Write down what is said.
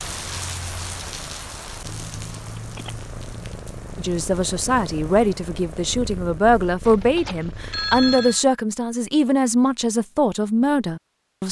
Judges of a society ready to forgive the shooting of a burglar forbade him, under the circumstances, even as much as a thought of murder.